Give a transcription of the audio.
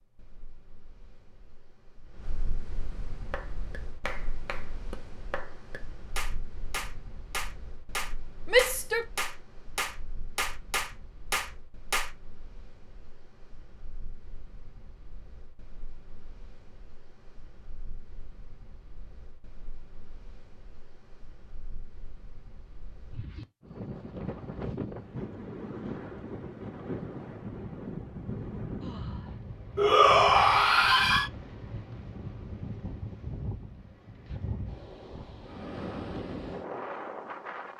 (no speech)